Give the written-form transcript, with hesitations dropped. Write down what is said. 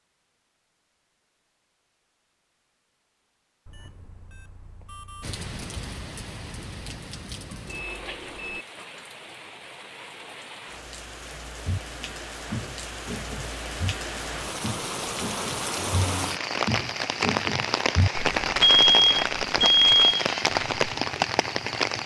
(no speech)